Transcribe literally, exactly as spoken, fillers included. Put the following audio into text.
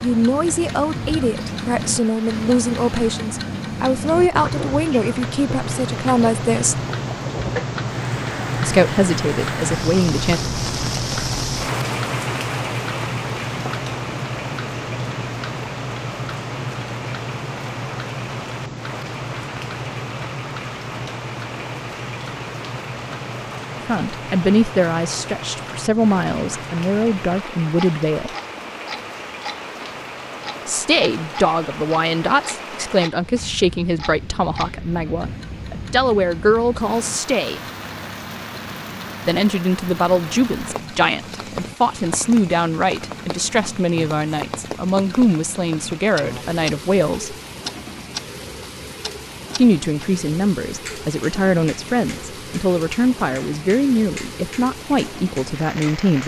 You noisy old idiot, cried Sir Norman, losing all patience. I will throw you out of the window if you keep up such a clown as this. The scout hesitated, as if weighing the chance. And beneath their eyes stretched for several miles a narrow, dark, and wooded vale. "Stay, dog of the Wyandottes!" exclaimed Uncas, shaking his bright tomahawk at Magua. "A Delaware girl calls stay!" Then entered into the battle Jubans, giant, and fought and slew downright, and distressed many of our knights, among whom was slain Sir Gerard, a knight of Wales. Continued to increase in numbers, as it retired on its friends, until the return fire was very nearly, if not quite, equal to that maintained